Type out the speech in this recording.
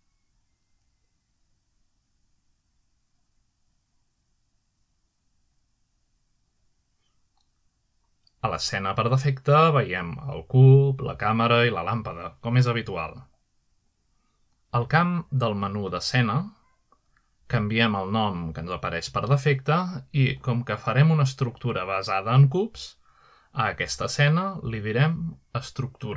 A l'escena per defecte veiem el cub, la càmera i la làmpada, com és habitual. Al camp del menú d'escena canviem el nom que ens apareix per defecte i, com que farem una estructura basada en cubs, a aquesta escena li direm estructura.